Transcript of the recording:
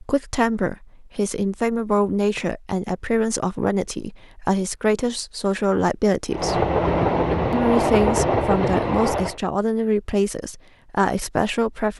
Quick temper, his inflammable nature, and appearance of vanity are his greatest social liabilities. Ordinary things from the most extraordinary places are his special preference.